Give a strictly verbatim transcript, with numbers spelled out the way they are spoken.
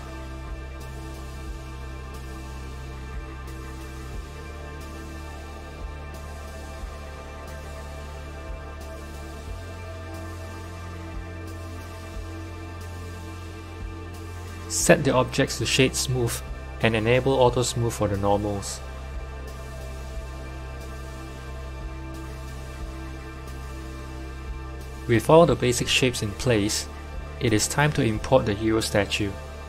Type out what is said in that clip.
Set the objects to shade smooth and enable auto smooth for the normals. With all the basic shapes in place, it is time to import the hero statue.